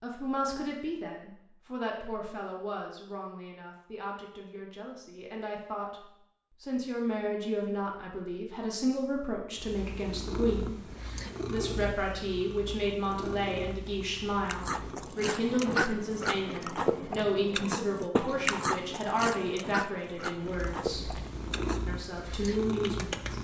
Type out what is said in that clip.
"Of whom else could it be then? For that poor fellow was, wrongly enough, the object of your jealousy, and I thought " "Since your marriage you have not, I believe, had a single reproach to make against the Queen." This repartee, which made Montalais and De Guiche smile, rekindled the prince's anger, no inconsiderable portion of which had already evaporated in words. "Yourself to amusement.